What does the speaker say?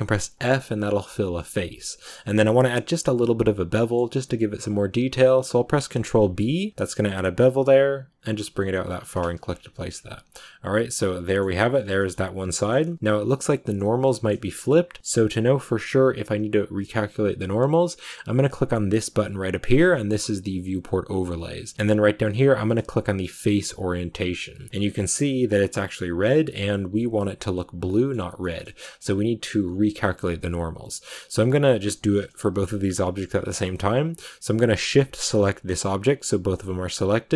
can press F and that'll fill a face. And then I want to add just a little bit of a bevel just to give it some more detail. So I'll press Ctrl B. That's going to add a bevel there and just bring it out that far and click to place that. All right, so there we have it. There's that one side. Now it looks like the normals might be flipped. So to know for sure if I need to recalculate the normals, I'm going to click on this button right up here, and this is the viewport overlays. And then right down here, I'm going to click on the face orientation. And you can see that it's actually red and we want it to look blue, not red. So we need to recalculate the normals. So I'm going to just do it for both of these objects at the same time. So I'm going to shift select this object so both of them are selected.